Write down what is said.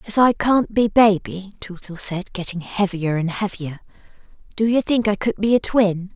"As I can't be baby," Tootle said, getting heavier and heavier, "do you think I could be a twin?"